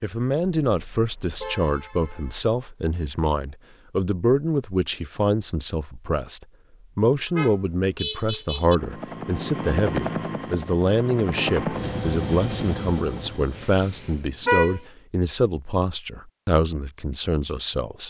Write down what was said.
If a man do not first discharge both himself and his mind of the burden with which he finds himself oppressed, motion will but make it press the harder and sit the heavier, as the landing of a ship is of less encumbrance when fast and bestowed in a settled posture. 1000 that concerns ourselves.